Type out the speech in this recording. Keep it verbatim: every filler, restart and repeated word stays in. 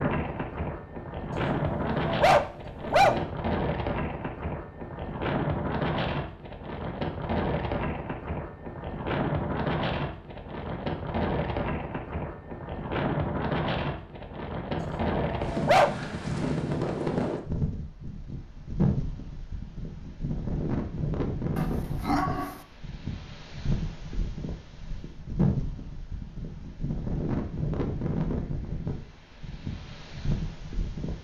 (no speech)